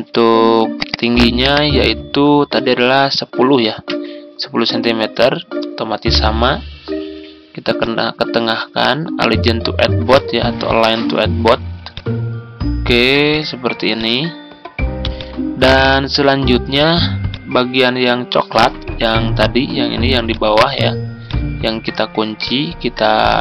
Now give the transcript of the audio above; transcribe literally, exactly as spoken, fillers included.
Untuk tingginya yaitu tadi adalah sepuluh ya, sepuluh sentimeter, otomatis sama. Kita kena ketengahkan, align to add both ya, atau align to add both. Oke, seperti ini. Dan selanjutnya bagian yang coklat, yang tadi, yang ini yang di bawah ya, yang kita kunci, kita